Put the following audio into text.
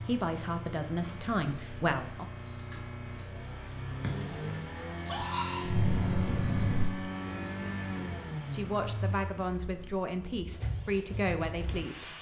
He buys half a dozen at a time. Well, she watched the vagabonds withdraw in peace, free to go where they pleased.